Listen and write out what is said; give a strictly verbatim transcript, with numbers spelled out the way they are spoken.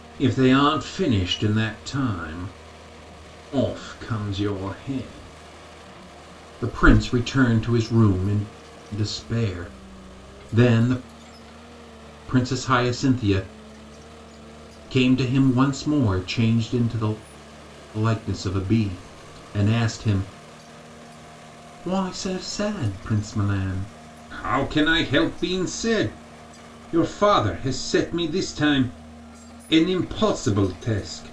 If they aren't finished in that time, off comes your head. The prince returned to his room in despair. Then the Princess Hyacinthia came to him once more, changed into the likeness of a bee, and asked him, "Why so sad, Prince Milan?" "How can I help being sad? Your father has set me this time an impossible task.